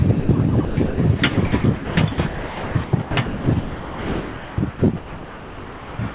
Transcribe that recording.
(no speech)